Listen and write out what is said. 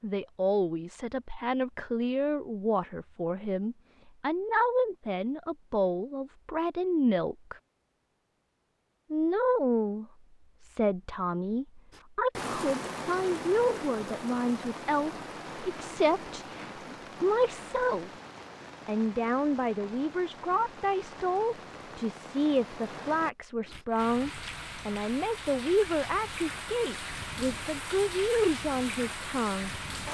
They always set a pan of clear water for him, and now and then a bowl of bread and milk. "No," said Tommy, "I could find no word that rhymes with elf except myself. And down by the weaver's croft I stole to see if the flax were sprung, and I met the weaver at his gate with the good news on his tongue.